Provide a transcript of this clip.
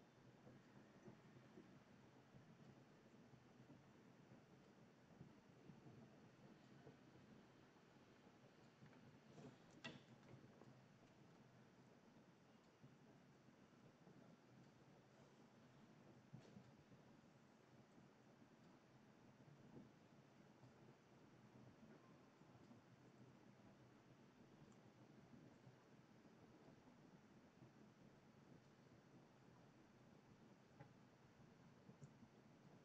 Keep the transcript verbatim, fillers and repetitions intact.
(no speech)